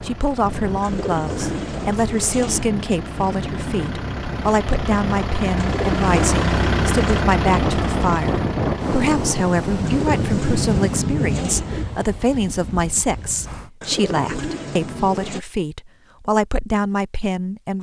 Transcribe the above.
She pulled off her long gloves and let her sealskin cape fall at her feet, while I put down my pen and, rising, stood with my back to the fire. Perhaps, however, you write from personal experience of the failings of my sex. She laughed. Cape fall at her feet, while I put down my pen and